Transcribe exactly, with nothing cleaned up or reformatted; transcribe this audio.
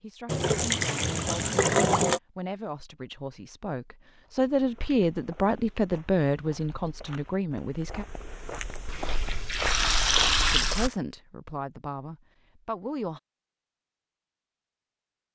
He struck whenever Osterbridge Horsey spoke, so that it appeared that the brightly feathered bird was in constant agreement with his cap. "For the present," replied the barber, "but will your